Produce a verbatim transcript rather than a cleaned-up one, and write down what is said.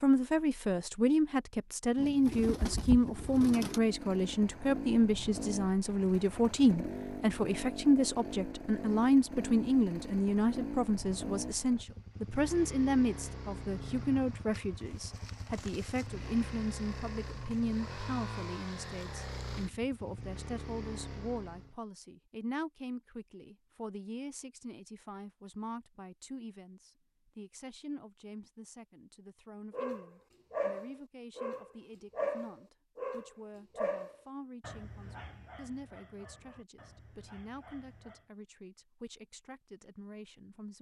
From the very first, William had kept steadily in view a scheme of forming a great coalition to curb the ambitious designs of Louis the fourteenth, and for effecting this object, an alliance between England and the United Provinces was essential. The presence in their midst of the Huguenot refugees had the effect of influencing public opinion powerfully in the States in favour of their stadholders' warlike policy. It now came quickly, for the year sixteen eighty-five was marked by two events: the accession of James the Second to the throne of England, and the revocation of the Edict of Nantes, which were to have far-reaching consequences. He was never a great strategist, but he now conducted a retreat which extracted admiration from his